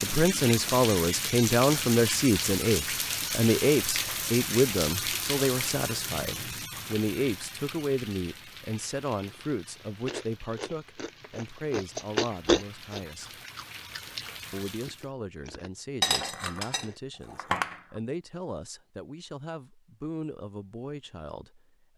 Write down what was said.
The prince and his followers came down from their seats and ate, and the apes ate with them till they were satisfied. When the apes took away the meat and set on fruits of which they partook, and praised Allah the Most Highest. With the astrologers and sages and mathematicians, and they tell us that we shall have boon of a boy child,